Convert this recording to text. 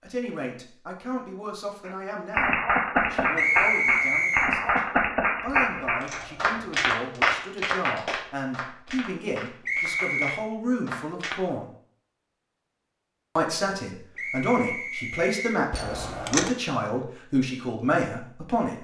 At any rate, I can't be worse off than I am now. She walked boldly down the passage. By and by, she came to a door which stood ajar, and, peeping in, discovered a whole room full of corn. White satin, and on it she placed the mattress with the child, who she called Maya, upon it.